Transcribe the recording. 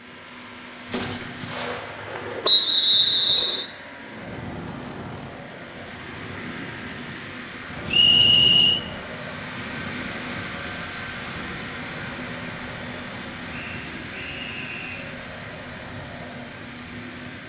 (no speech)